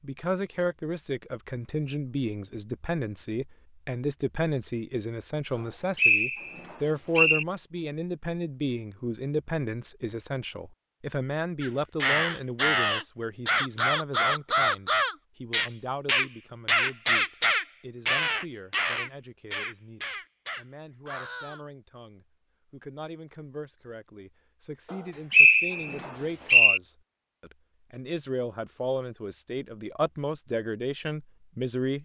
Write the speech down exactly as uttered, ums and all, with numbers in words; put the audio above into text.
Because a characteristic of contingent beings is dependency, and this dependency is an essential necessity, therefore there must be an independent being whose independence is essential. If a man be left alone in a wilderness where he sees none of his own kind, he will undoubtedly become a mere brute. It is then clear that an educator is needed. A man who had a stammering tongue, who could not even converse correctly, succeeded in sustaining this great cause. And Israel had fallen into a state of the utmost degradation, misery,